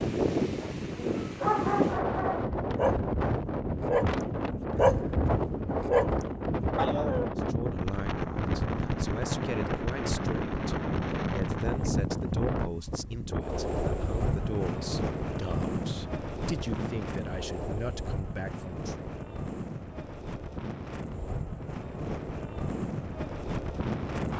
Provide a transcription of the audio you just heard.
Yeah, to draw the line so as to get it quite straight. It then sets the doorposts into it and hung the doors. Dot, did you think that I should not come back from a trip?